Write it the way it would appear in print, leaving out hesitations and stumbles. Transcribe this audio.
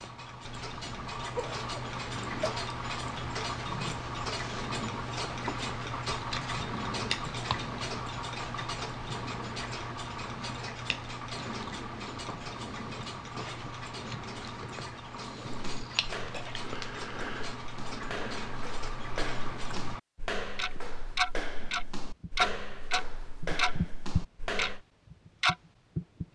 (no speech)